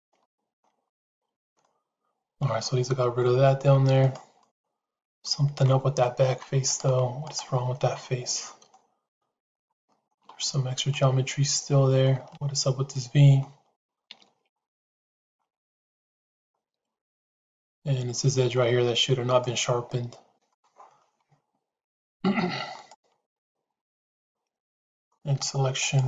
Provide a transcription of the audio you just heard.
All right, so at least I got rid of that down there. Something up with that back face though. What is wrong with that face? There's some extra geometry still there. What is up with this V? And it's this edge right here that should have not been sharpened. And selection